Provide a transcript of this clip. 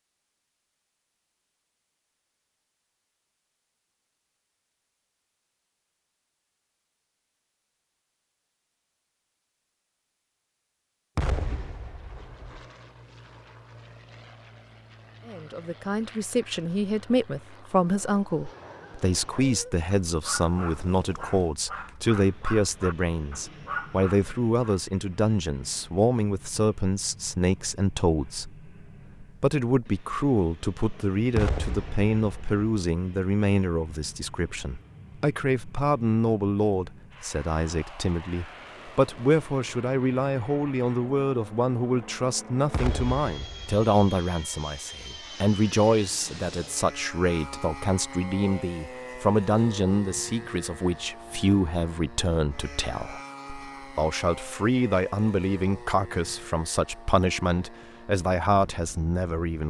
Of the kind reception he had met with from his uncle. They squeezed the heads of some with knotted cords till they pierced their brains, while they threw others into dungeons swarming with serpents, snakes and toads. But it would be cruel to put the reader to the pain of perusing the remainder of this description. "I crave pardon, noble lord," said Isaac timidly, "but wherefore should I rely wholly on the word of one who will trust nothing to mine?" "Tell down thy ransom, I say, and rejoice that at such rate thou canst redeem thee from a dungeon the secrets of which few have returned to tell. Thou shalt free thy unbelieving carcass from such punishment as thy heart has never even